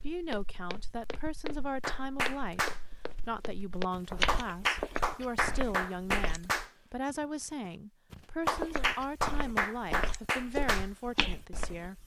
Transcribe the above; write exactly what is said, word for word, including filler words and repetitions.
Do you know, Count, that persons of our time of life, not that you belong to the class, you are still a young man, but as I was saying, persons of our time of life have been very unfortunate this year.